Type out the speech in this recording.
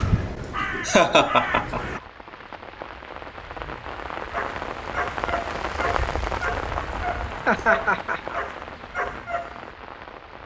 (no speech)